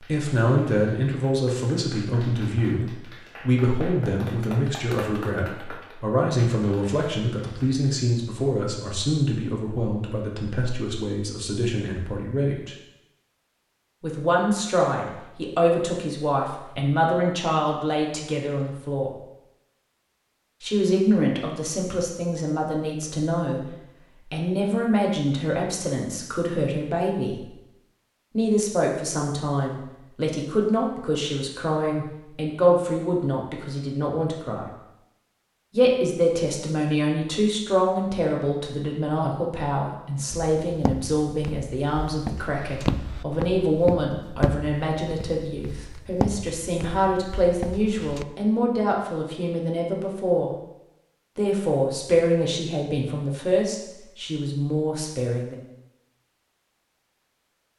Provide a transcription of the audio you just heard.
If now and then intervals of felicity open to view, we behold them with a mixture of regret, arising from the reflection that the pleasing scenes before us are soon to be overwhelmed by the tempestuous waves of sedition and party rage. With one stride, he overtook his wife, and mother and child laid together on the floor. She was ignorant of the simplest things a mother needs to know, and never imagined her abstinence could hurt her baby. Neither spoke for some time. Letty could not because she was crying, and Godfrey would not because he did not want to cry. Yet is their testimony only too strong and terrible to the demoniacal power, enslaving and absorbing as the arms of the kraken of an evil woman over an imaginative youth. Her mistress seemed harder to please than usual, and more doubtful of humour than ever before. Therefore, sparing as she had been from the first, she was more sparing than